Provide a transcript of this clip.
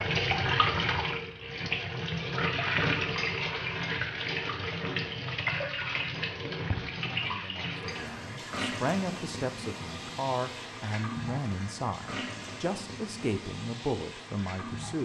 Sprang up the steps of my car and ran inside, just escaping a bullet from my pursuer.